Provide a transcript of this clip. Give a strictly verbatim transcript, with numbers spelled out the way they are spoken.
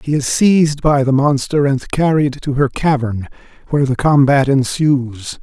He is seized by the monster and carried to her cavern, where the combat ensues.